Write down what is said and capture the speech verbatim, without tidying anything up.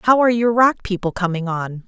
How are your rock people coming on?